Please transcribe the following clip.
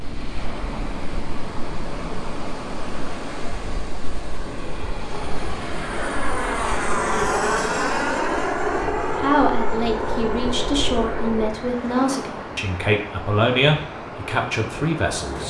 How at length he reached the shore and met with Nausicaa. In Cape Apollonia, he captured 3 vessels.